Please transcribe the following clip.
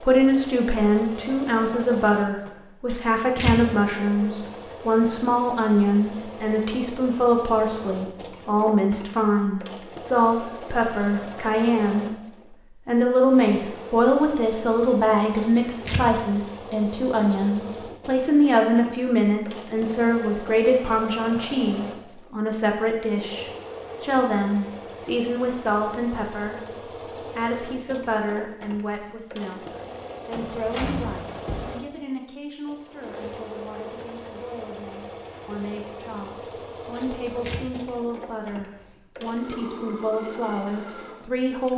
Put in a stew pan 2 ounces of butter with half a can of mushrooms, 1 small onion, and a teaspoonful of parsley, all minced fine, salt, pepper, cayenne, and a little mace. Boil with this a little bag of mixed spices and 2 onions. Place in the oven a few minutes and serve with grated Parmesan cheese on a separate dish. Chill then, season with salt and pepper, add a piece of butter and wet with milk, then throw in the rice and give it an occasional stir until the water begins to boil again. 1 egg chopped, 1 tablespoonful of butter, 1 teaspoonful of flour, 3 whole